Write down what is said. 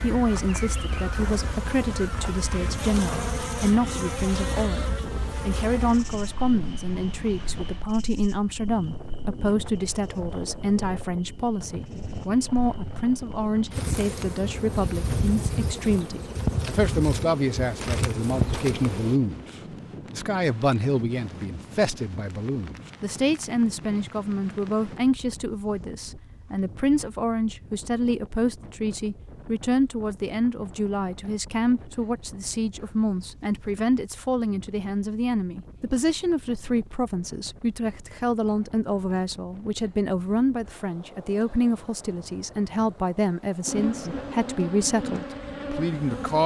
He always insisted that he was accredited to the States General and not to the Prince of Orange, and carried on correspondence and intrigues with the party in Amsterdam, opposed to the stadtholder's anti-French policy. Once more, a Prince of Orange had saved the Dutch Republic in its extremity. First, the most obvious aspect was the multiplication of balloons. The sky of Bun Hill began to be infested by balloons. The States and the Spanish government were both anxious to avoid this, and the Prince of Orange, who steadily opposed the treaty, returned towards the end of July to his camp to watch the siege of Mons and prevent its falling into the hands of the enemy. The position of the three provinces, Utrecht, Gelderland and Overijssel, which had been overrun by the French at the opening of hostilities and held by them ever since, had to be resettled. Pleading the cause